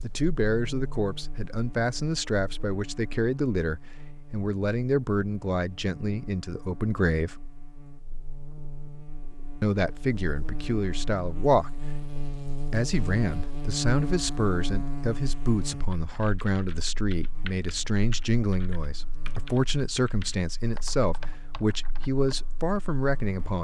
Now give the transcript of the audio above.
The two bearers of the corpse had unfastened the straps by which they carried the litter and were letting their burden glide gently into the open grave. Know that figure and peculiar style of walk. As he ran, the sound of his spurs and of his boots upon the hard ground of the street made a strange jingling noise, a fortunate circumstance in itself, which he was far from reckoning upon.